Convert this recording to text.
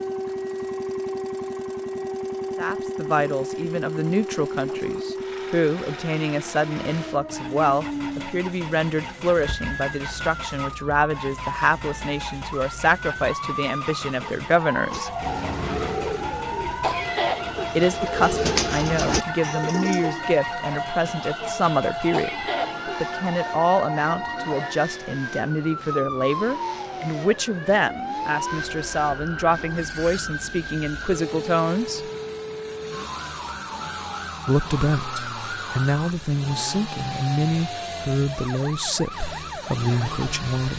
saps the vitals even of the neutral countries, who, obtaining a sudden influx of wealth, appear to be rendered flourishing by the destruction which ravages the hapless nations who are sacrificed to the ambition of their governors. It is the custom, I know, to give them a New Year's gift and a present at some other period. But can it all amount to a just indemnity for their labor? And which of them? Asked Mr. Salvin, dropping his voice and speaking in quizzical tones. Looked about, and now the thing was sinking, and Minnie heard the low sip of the encroaching water.